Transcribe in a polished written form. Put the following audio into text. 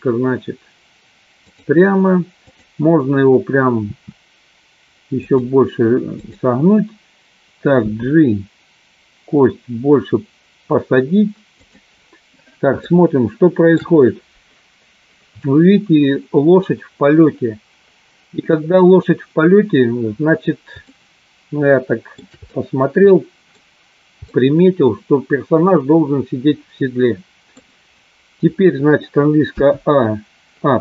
значит, прямо. Можно его прям еще больше согнуть. Так, G, кость больше посадить. Так, смотрим, что происходит. Вы видите лошадь в полете. И когда лошадь в полете, значит, ну, я так посмотрел, приметил, что персонаж должен сидеть в седле. Теперь, значит, английское